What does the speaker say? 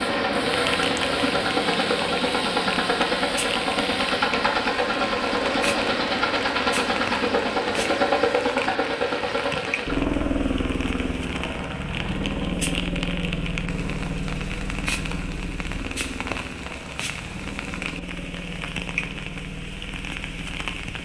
(no speech)